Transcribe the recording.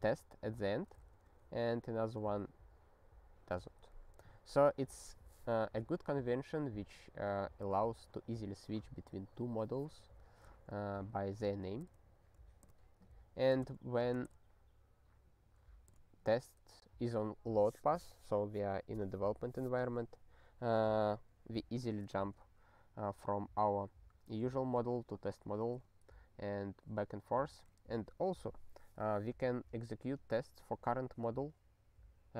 test at the end, and another one doesn't. So it's a good convention which allows to easily switch between two models by their name. And when test is on load path, so we are in a development environment, we easily jump from our usual model to test model and back and forth. And also we can execute tests for current model